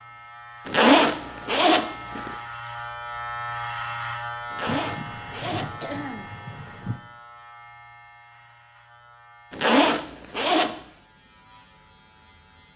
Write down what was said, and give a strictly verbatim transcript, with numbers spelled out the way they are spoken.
(no speech)